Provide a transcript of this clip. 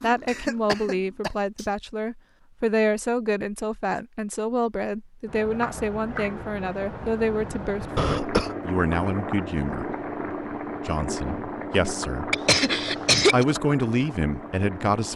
"That I can well believe," replied the bachelor, "for they are so good and so fat and so well bred that they would not say one thing for another, though they were to burst forth." "You are now in good humor." Johnson: "Yes, sir. I was going to leave him and had got as